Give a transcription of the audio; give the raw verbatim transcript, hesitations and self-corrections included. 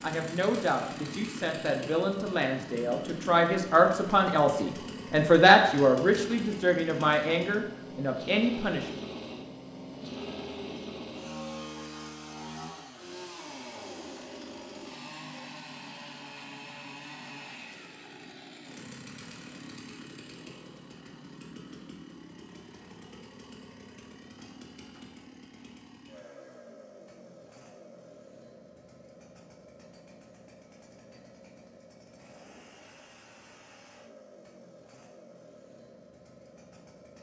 I have no doubt that you sent that villain to Lansdale to try his arts upon Elsie, and for that you are richly deserving of my anger and of any punishment.